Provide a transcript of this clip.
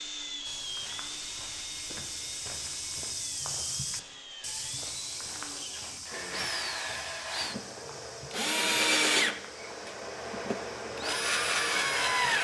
(no speech)